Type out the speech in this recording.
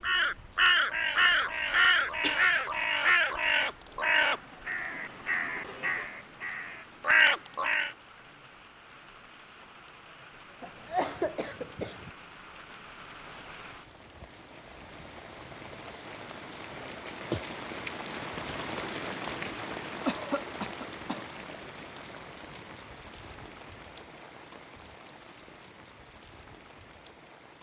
(no speech)